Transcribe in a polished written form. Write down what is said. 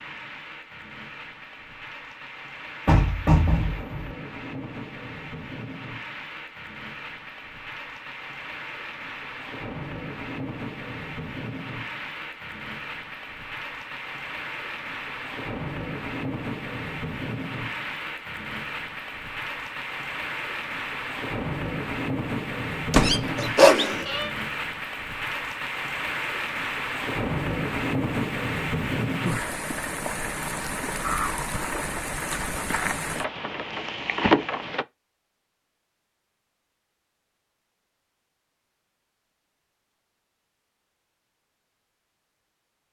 (no speech)